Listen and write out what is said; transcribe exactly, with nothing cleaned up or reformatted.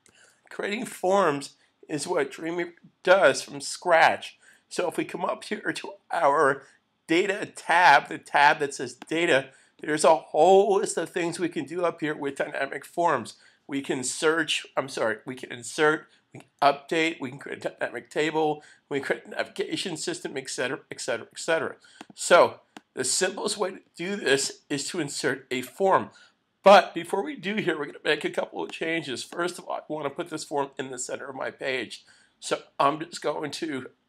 Creating forms is what Dreamweaver does from scratch. So if we come up here to our data tab, the tab that says data, there's a whole list of things we can do up here with dynamic forms. We can search, I'm sorry, we can insert, we can update, we can create a dynamic table, we can create a navigation system, et cetera, et cetera, et cetera. So the simplest way to do this is to insert a form. But before we do here, we're going to make a couple of changes. First of all, I want to put this form in the center of my page. So I'm just going to